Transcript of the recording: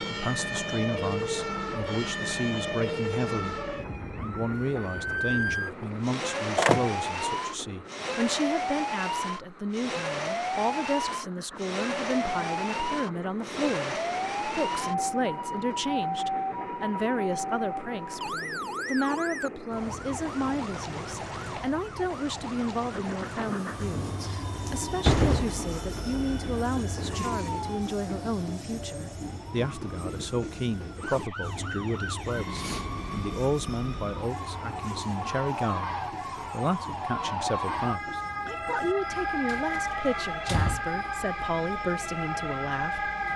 Past the stream of ice, over which the sea was breaking heavily, and one realised the danger of being amongst loose flowers in such a sea. When she had been absent at the noon hour, all the desks in the schoolroom had been piled in a pyramid on the floor, books and slates interchanged, and various other pranks played. The matter of the plums isn't my business, and I don't wish to be involved in your family feuds, especially as you say that you mean to allow Mrs. Charlie to enjoy her own in future. The afterguard are so keen that the proper boats drew a displace, and the oars manned by Oates, Atkinson and Cherry Garner, the latter catching several crabs. I thought you had taken your last picture, Jasper, said Polly, bursting into a laugh.